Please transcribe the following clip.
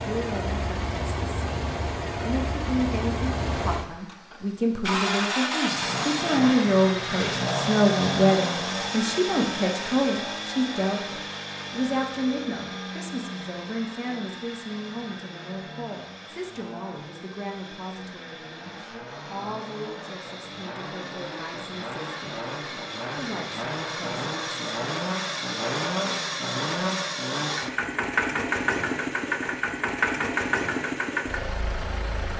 We can put it away for her. She's the only roll of coats in snow and weather, and she don't catch cold. She's delicate. It was after midnight. Christmas was over, and Santa was hastening home to the North Pole. Sister Molly was the grand repository of the house. All the little Josephs came to her for advice and assistance. They got some presents.